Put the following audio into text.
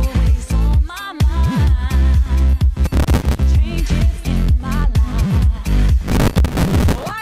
(no speech)